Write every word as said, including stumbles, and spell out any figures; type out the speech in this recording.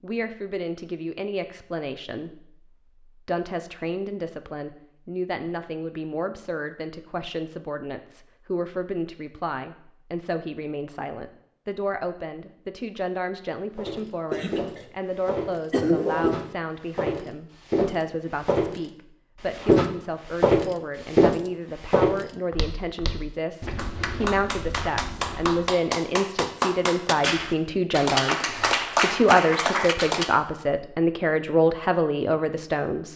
We are forbidden to give you any explanation." Dantès, trained in discipline, knew that nothing would be more absurd than to question subordinates, who were forbidden to reply, and so he remained silent. The door opened, the two gendarmes gently pushed him forward, and the door closed with a loud sound behind him. Dantès was about to speak, but feeling himself urged forward, and having neither the power nor the intention to resist, he mounted the steps, and was in an instant seated inside between two gendarmes. The two others took their places opposite, and the carriage rolled heavily over the stones.